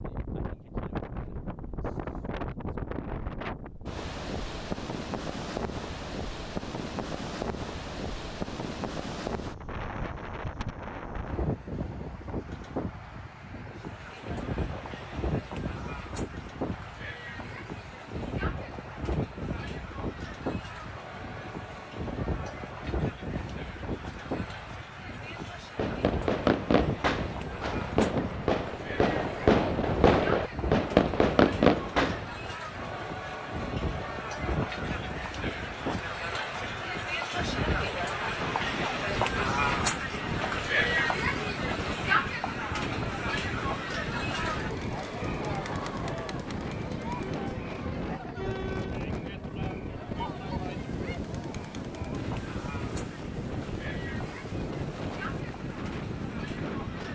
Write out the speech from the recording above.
(no speech)